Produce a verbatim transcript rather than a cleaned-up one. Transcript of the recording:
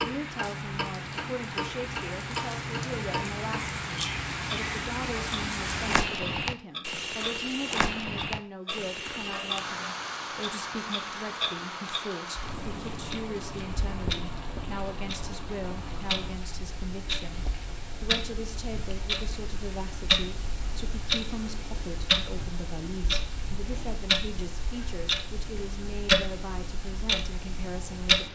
Here tells him that, according to Shakespeare, he tells Cordelia in the last scene, that if the daughters whom he is sending to ill treat him, that Rosina, to whom he has done no good, cannot love him. Or to speak more correctly, he fought, he kicked furiously internally, now against his will, now against his conviction. He went to this table with a sort of vivacity, took a key from his pocket and opened the valise, the disadvantageous features which it is made thereby to present in comparison with the